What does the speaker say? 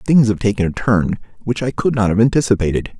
Things have taken a turn which I could not have anticipated.